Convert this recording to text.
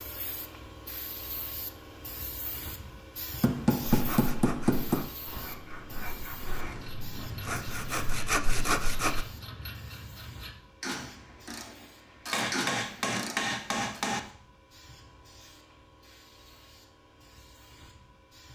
(no speech)